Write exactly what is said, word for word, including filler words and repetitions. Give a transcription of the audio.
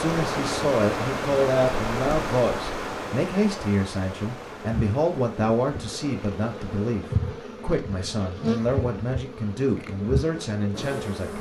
As soon as he saw it, he called out in a loud voice, "Make haste here, Sancho, and behold what thou art to see but not to believe. Quick, my son, and learn what magic can do, and wizards and enchanters at